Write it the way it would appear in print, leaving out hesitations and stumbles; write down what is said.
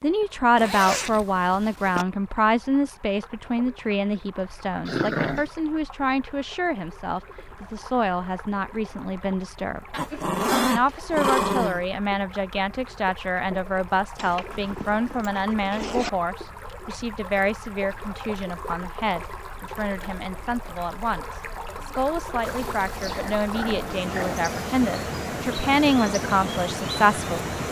Then you trot about for a while on the ground comprised in the space between the tree and the heap of stones, like a person who is trying to assure himself that the soil has not recently been disturbed. An officer of artillery, a man of gigantic stature and of robust health, being thrown from an unmanageable horse, received a very severe contusion upon the head, which rendered him insensible at once. The skull was slightly fractured, but no immediate danger was apprehended. Trepanning was accomplished successfully.